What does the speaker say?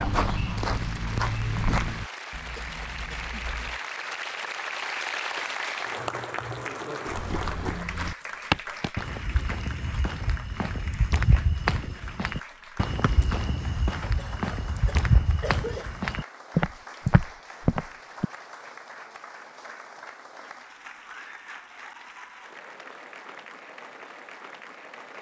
(no speech)